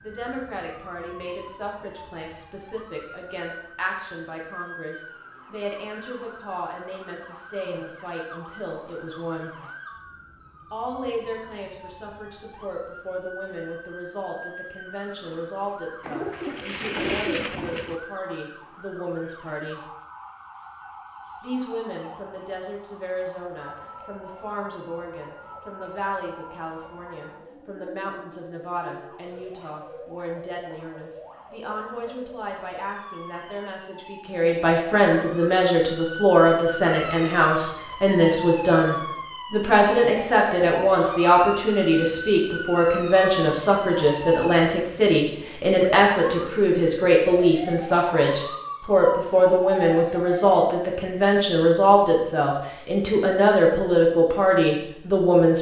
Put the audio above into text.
The Democratic Party made its suffrage plank specific against action by Congress. They had answered the call and they meant to stay in the fight until it was won. All laid their claims for suffrage support before the women, with the result that the convention resolved itself into another political party, the Woman's Party. These women from the deserts of Arizona, from the farms of Oregon, from the valleys of California, from the mountains of Nevada and Utah were in deadly earnest. The envoys replied by asking that their message be carried by friends of the measure to the floor of the Senate and House, and this was done. The president accepted at once the opportunity to speak before a convention of suffragists at Atlantic City in an effort to prove his great belief in suffrage. Before the women, with the result that the convention resolved itself into another political party, the Woman's